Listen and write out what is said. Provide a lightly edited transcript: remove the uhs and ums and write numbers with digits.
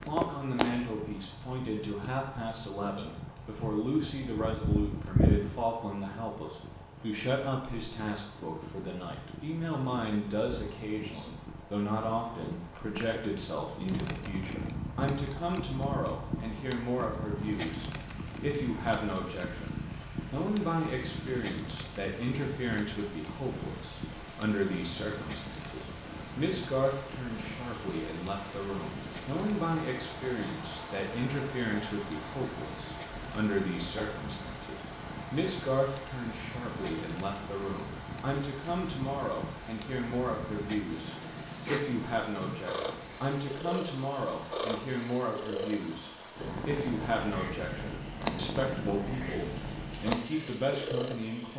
clock on the mantelpiece pointed to 11:30 before Lucy the Resolute permitted Falkland the Helpless to shut up his task book for the night. The female mind does occasionally, though not often, project itself into the future. I'm to come tomorrow and hear more of her views, if you have no objection. Knowing by experience that interference would be hopeless under these circumstances, Miss Garth turned sharply and left the room. Knowing by experience that interference would be hopeless under these circumstances, Miss Garth turned sharply and left the room. I'm to come tomorrow and hear more of her views, if you have no objection. I'm to come tomorrow and hear more of her views, if you have no objection. Respectable people, and keep the best company in